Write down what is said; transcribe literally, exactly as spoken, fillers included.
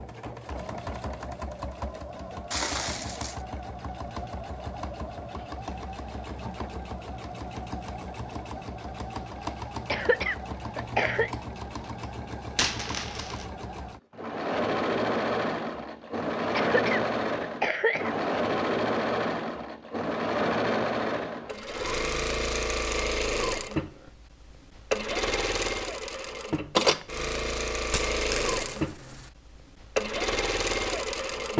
(no speech)